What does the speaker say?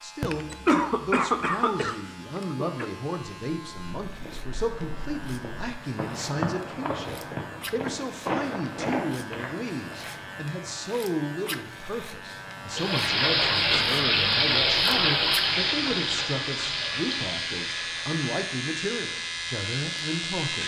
Still, those frowsy, unlovely hordes of apes and monkeys were so completely lacking in signs of kinship. They were so flighty, too, in their ways, and had so little purpose, and so much love for absurd and high chatter, that they would have struck us, we thought, as unlikely material. Shudder and talking.